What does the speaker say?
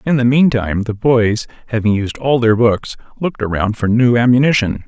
In the meantime, the boys, having used all their books, looked around for new ammunition.